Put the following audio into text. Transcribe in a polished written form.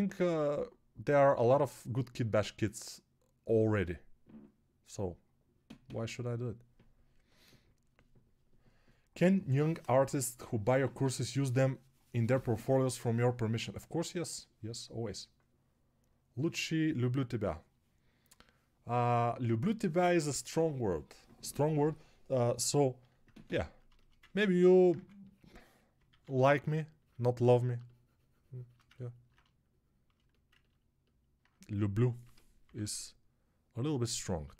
think there are a lot of good Kit Bash kits already. So why should I do it? Can young artists who buy your courses use them in their portfolios from your permission? Of course, yes. Yes, always. Лучший люблю тебя. Люблю тебя is a strong word. Strong word. So, yeah. Maybe you like me, not love me. Yeah. Люблю is a little bit strong.